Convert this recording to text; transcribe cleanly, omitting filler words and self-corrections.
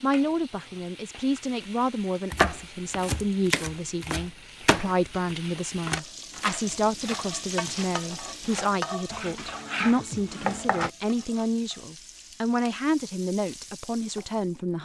"My Lord of Buckingham is pleased to make rather more of an ass of himself than usual this evening," replied Brandon with a smile, as he started across the room to Mary, whose eye he had caught, did not seem to consider it anything unusual, and when I handed him the note upon his return from the